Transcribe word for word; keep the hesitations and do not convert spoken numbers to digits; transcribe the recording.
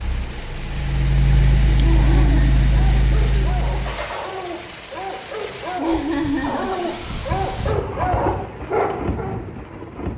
(no speech)